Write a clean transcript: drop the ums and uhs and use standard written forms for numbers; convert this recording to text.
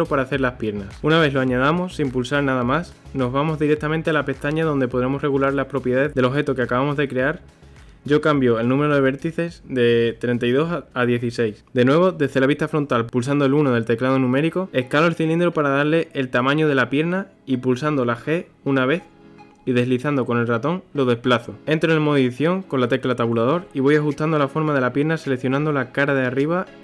para hacer las piernas. Una vez lo añadamos, sin pulsar nada más, nos vamos directamente a la pestaña donde podremos regular las propiedades del objeto que acabamos de crear. Yo cambio el número de vértices de 32 a 16. De nuevo, desde la vista frontal, pulsando el 1 del teclado numérico, escalo el cilindro para darle el tamaño de la pierna y pulsando la G una vez y deslizando con el ratón lo desplazo. Entro en el modo edición con la tecla tabulador y voy ajustando la forma de la pierna seleccionando la cara de arriba